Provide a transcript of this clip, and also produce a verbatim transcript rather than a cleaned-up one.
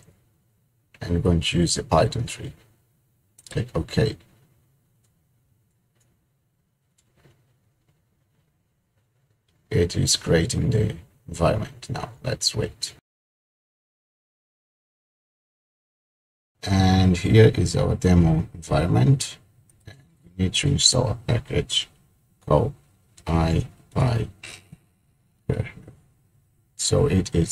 And we're going to choose a Python tree. Click OK. It is creating the environment now. Let's wait. And here is our demo environment. We need to install a package called IPython. So it is